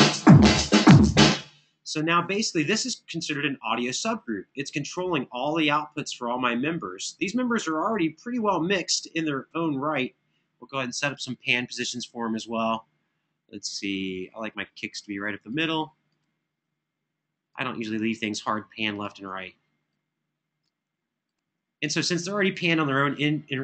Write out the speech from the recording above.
So now basically this is considered an audio subgroup. It's controlling all the outputs for all my members. These members are already pretty well mixed in their own right. We'll go ahead and set up some pan positions for them as well. Let's see, I like my kicks to be right up the middle. I don't usually leave things hard pan left and right. And so since they're already panned on their own